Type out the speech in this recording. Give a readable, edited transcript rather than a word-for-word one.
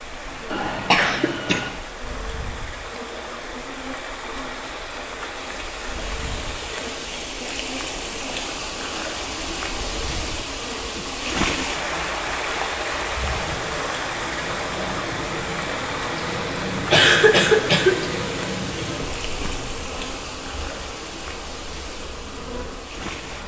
(no speech)